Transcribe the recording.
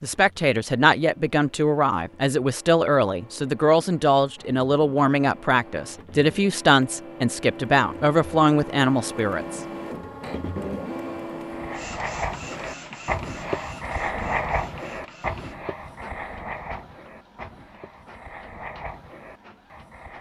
The spectators had not yet begun to arrive, as it was still early, so the girls indulged in a little warming-up practice, did a few stunts, and skipped about, overflowing with animal spirits.